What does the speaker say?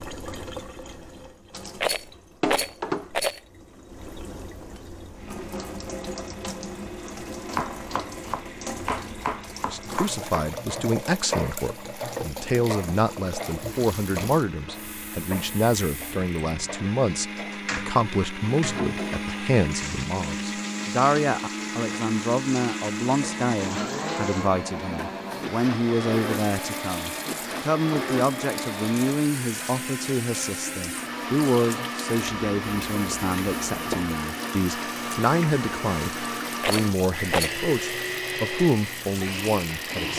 Crucified was doing excellent work, and tales of not less than 400 martyrdoms had reached Nazareth during the last 2 months, accomplished mostly at the hands of the mobs. Daria Alexandrovna Oblonskaya had invited him, when he was over there, to come with the object of renewing his offer to her sister, who would, so she gave him to understand, accepting the refuse. 9 had declined, 3 more had been approached, of whom only 1 had accepted.